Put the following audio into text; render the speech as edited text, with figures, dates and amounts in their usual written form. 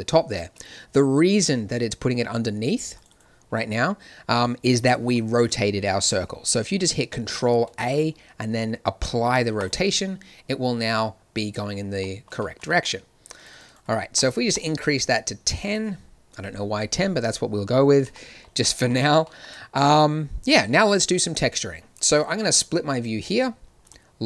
the top there. The reason that it's putting it underneath right now is that we rotated our circle. So if you just hit Control A and then apply the rotation, it will now be going in the correct direction. All right, so if we just increase that to 10, I don't know why 10, but that's what we'll go with just for now. Yeah, now let's do some texturing. So I'm going to split my view here,